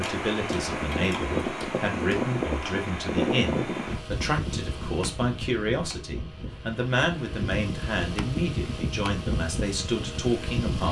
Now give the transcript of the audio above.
notabilities of the neighbourhood had ridden or driven to the inn, attracted of course by curiosity, and the man with the maimed hand immediately joined them as they stood talking apart.